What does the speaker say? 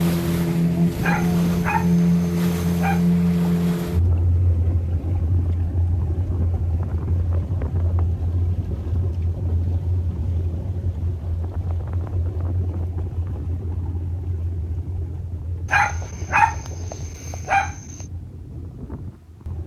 (no speech)